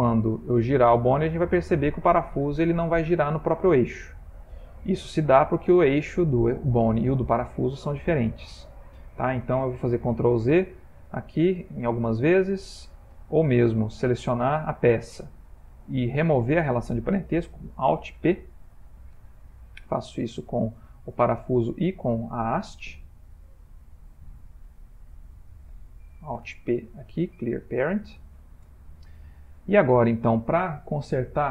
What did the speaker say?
quando eu girar o bonde, a gente vai perceber que o parafuso ele não vai girar no próprio eixo. Isso se dá porque o eixo do bonde e o do parafuso são diferentes. Tá? Então eu vou fazer Ctrl Z aqui em algumas vezes, ou mesmo selecionar a peça e remover a relação de parentesco, Alt P. Faço isso com o parafuso e com a haste. Alt P aqui, Clear Parent. E agora então, para consertar